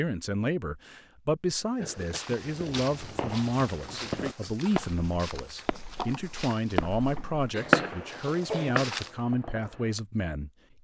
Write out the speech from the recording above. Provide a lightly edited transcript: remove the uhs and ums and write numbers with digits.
appearance and labor. But besides this, there is a love for the marvelous, a belief in the marvelous, intertwined in all my projects, which hurries me out of the common pathways of men,